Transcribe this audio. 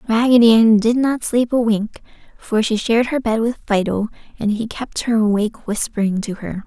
Raggedy Ann did not sleep a wink, for she shared her bed with Fido, and he kept her awake whispering to her.